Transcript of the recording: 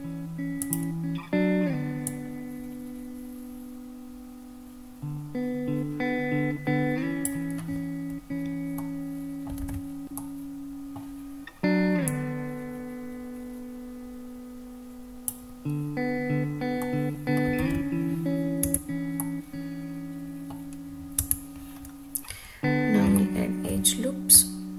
Now we add edge loops.